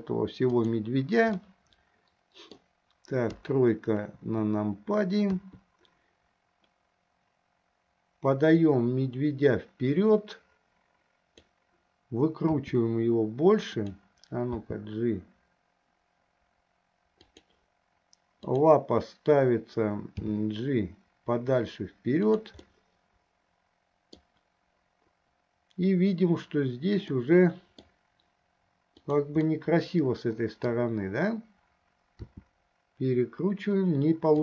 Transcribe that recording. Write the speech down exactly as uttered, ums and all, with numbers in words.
этого всего медведя. Так, тройка на нампаде. Подаем медведя вперед. Выкручиваем его больше. А ну-ка, G. Лапа ставится G подальше вперед. И видим, что здесь уже как бы некрасиво с этой стороны, да? Перекручиваем, не получается.